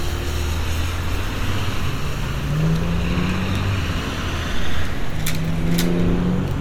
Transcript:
(no speech)